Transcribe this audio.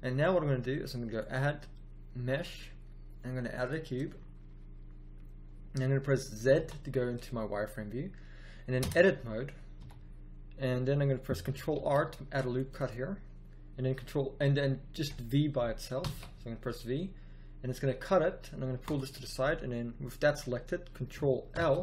And now what I'm going to do is I'm going to go add mesh, I'm going to add a cube, and I'm going to press Z to go into my wireframe view, and then edit mode, and then I'm going to press Control R to add a loop cut here, and then just V by itself. So I'm going to press V, and it's going to cut it, and I'm going to pull this to the side, and then with that selected, Control L